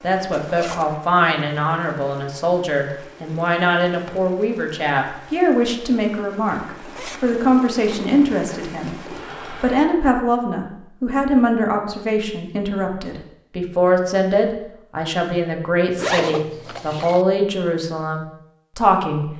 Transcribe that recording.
That's what folk call fine and honorable in a soldier, and why not in a poor weaver chap?" Pierre wished to make a remark, for the conversation interested him, but Anna Pavlovna, who had him under observation, interrupted. "Before it's ended, I shall be in the great city, the holy Jerusalem, talking